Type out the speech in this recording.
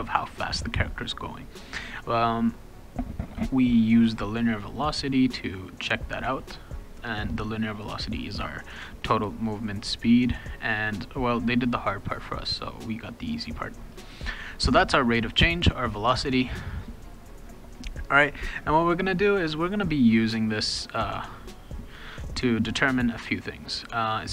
of how fast the character is going. We use the linear velocity to check that out, and the linear velocity is our total movement speed, and well, they did the hard part for us, so we got the easy part. So that's our rate of change, our velocity. Alright, and what we're going to do is we're going to be using this to determine a few things.